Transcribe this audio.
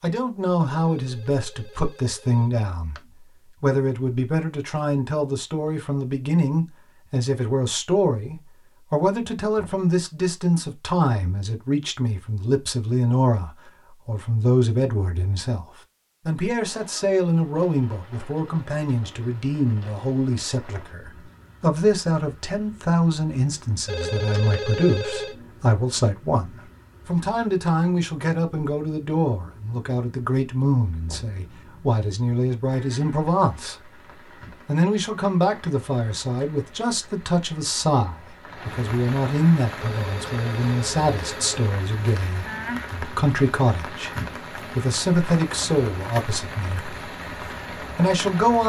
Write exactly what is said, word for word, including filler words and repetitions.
I don't know how it is best to put this thing down, whether it would be better to try and tell the story from the beginning, as if it were a story, or whether to tell it from this distance of time as it reached me from the lips of Leonora, or from those of Edward himself. And Pierre set sail in a rowing boat with four companions to redeem the Holy Sepulchre. Of this, out of ten thousand instances that I might produce, I will cite one. From time to time we shall get up and go to the door, and look out at the great moon, and say, "Why, it is nearly as bright as in Provence." And then we shall come back to the fireside with just the touch of a sigh, because we are not in that Provence where even the saddest stories are gay, a country cottage, with a sympathetic soul opposite me. And I shall go on